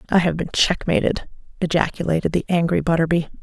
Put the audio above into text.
I have been checkmated, ejaculated the angry Butterby.